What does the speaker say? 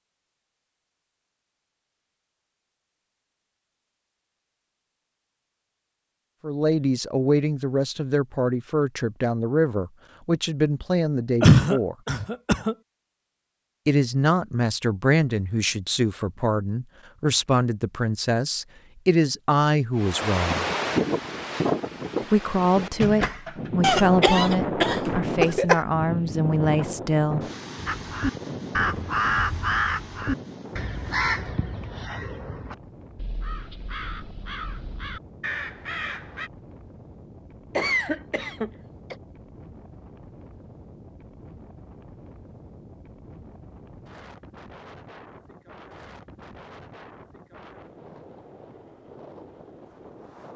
For ladies awaiting the rest of their party for a trip down the river, which had been planned the day before. "It is not Master Brandon who should sue for pardon," responded the princess. "It is I who was wrong." We crawled to it, we fell upon it, our face in our arms, and we lay still.